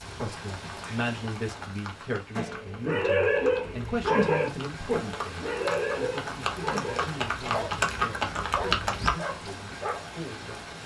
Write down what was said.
Firstly, imagining this to be characteristically military, and question time is an important thing.